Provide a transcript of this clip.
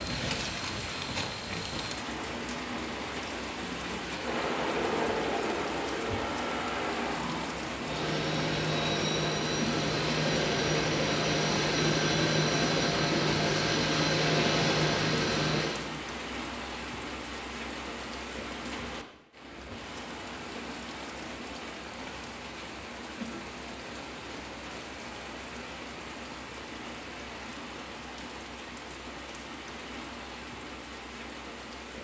(no speech)